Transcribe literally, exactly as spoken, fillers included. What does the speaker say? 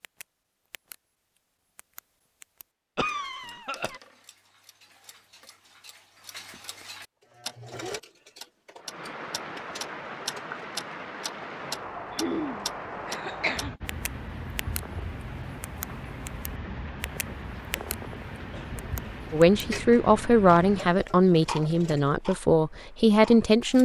When she threw off her riding habit on meeting him the night before, he had intentionally